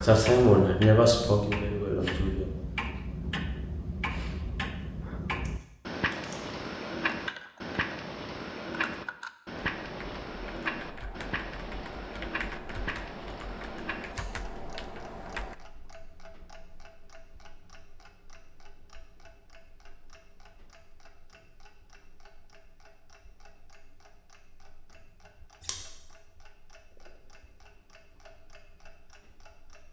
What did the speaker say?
Simon had never spoken very well of Julia.